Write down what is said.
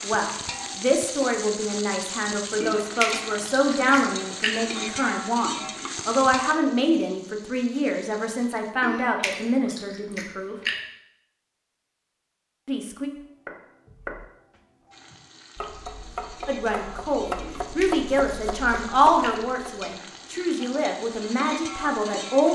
Well, this story will be a nice handle for those folks who are so down on me for making currant wine. Although I haven't made any for 3 years, ever since I found out that the minister didn't approve. Please squeak. It run cold. Ruby Gillis had charmed all her warts away. True as you live, with a magic pebble that